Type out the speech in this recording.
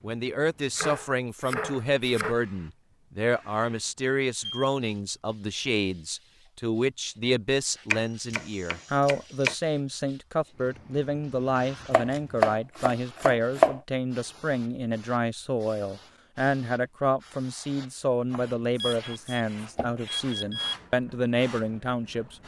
When the earth is suffering from too heavy a burden, there are mysterious groanings of the shades, to which the abyss lends an ear. How the same St. Cuthbert, living the life of an anchorite, by his prayers obtained a spring in a dry soil, and had a crop from seed sown by the labor of his hands out of season, went to the neighboring townships,